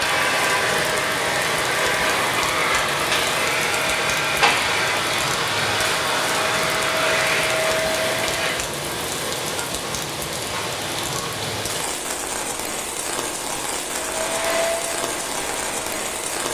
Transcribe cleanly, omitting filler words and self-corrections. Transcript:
(no speech)